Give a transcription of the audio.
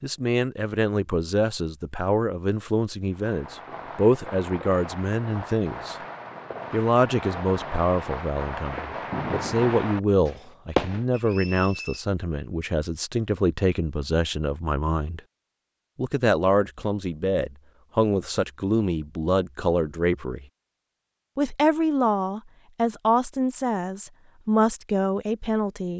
This man evidently possesses the power of influencing events, both as regards men and things. Your logic is most powerful, Valentine, but say what you will, I can never renounce the sentiment which has instinctively taken possession of my mind. Look at that large, clumsy bed, hung with such gloomy, blood-colored drapery. With every law, as Austin says, must go a penalty.